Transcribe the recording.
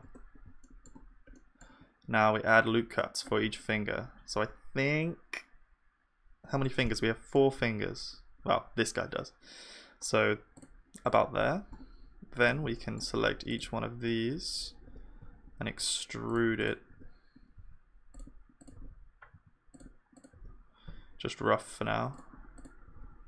Now we add loop cuts for each finger. So I think, how many fingers? We have 4 fingers. Well, this guy does. So about there. Then we can select each one of these and extrude it. Just rough for now.